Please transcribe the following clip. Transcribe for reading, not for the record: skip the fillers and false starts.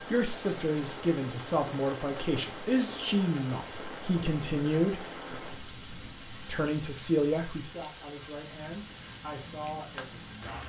Your sister is given to self-mortification, is she not? He continued, turning to Celia, who sat on his right hand. I saw it was not